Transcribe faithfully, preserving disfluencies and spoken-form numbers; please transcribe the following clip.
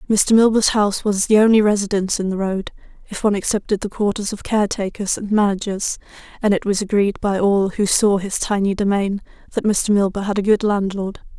Mister Milbur's house was the only residence in the road, if one accepted the quarters of caretakers and managers, and it was agreed by all who saw his tiny domain that Mister Milbur had a good landlord.